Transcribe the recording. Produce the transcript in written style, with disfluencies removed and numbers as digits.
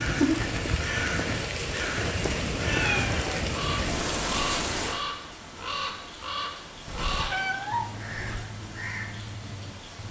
(no speech)